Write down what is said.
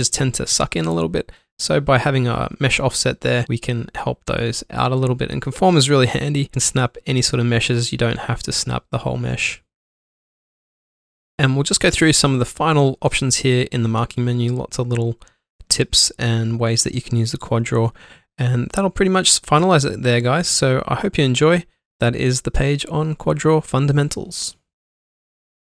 tend to suck in a little bit. So by having a mesh offset there, we can help those out a little bit, and Conform is really handy. You can snap any sort of meshes. You don't have to snap the whole mesh. And we'll just go through some of the final options here in the marking menu, lots of little tips and ways that you can use the quad draw. And that'll pretty much finalize it there, guys. So I hope you enjoy. That is the page on quad draw fundamentals.